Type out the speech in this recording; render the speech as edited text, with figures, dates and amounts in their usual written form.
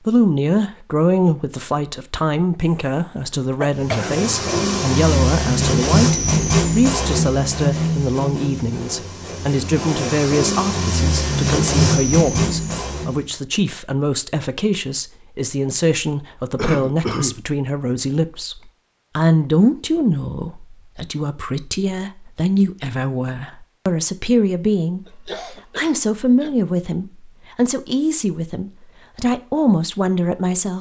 Volumnia, growing with the flight of time pinker as to the red in her face and yellower as to the white, reads to Celesta in the long evenings, and is driven to various artifices to conceal her yawns, of which the chief and most efficacious is the insertion of the pearl necklace between her rosy lips. "And don't you know that you are prettier than you ever were?" "You're a superior being. I'm so familiar with him, and so easy with him, that I almost wonder at myself.